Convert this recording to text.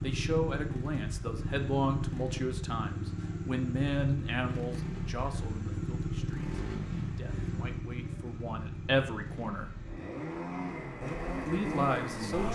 They show at a glance those headlong, tumultuous times when men and animals jostled in the filthy streets, and death might wait for one at every corner. Lead lives so